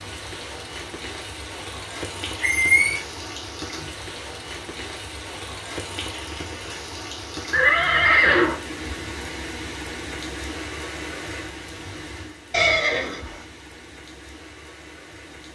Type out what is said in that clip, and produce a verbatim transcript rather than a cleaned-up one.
(no speech)